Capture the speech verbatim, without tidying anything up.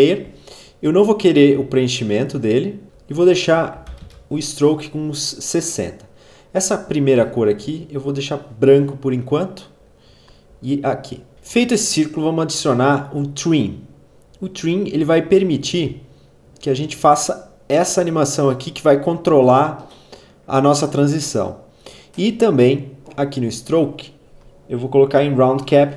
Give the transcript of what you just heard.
Eu não vou querer o preenchimento dele e vou deixar o stroke com uns sessenta. Essa primeira cor aqui eu vou deixar branco por enquanto. E aqui. Feito esse círculo, vamos adicionar um trim. O trim ele vai permitir que a gente faça essa animação aqui que vai controlar a nossa transição. E também aqui no stroke eu vou colocar em round cap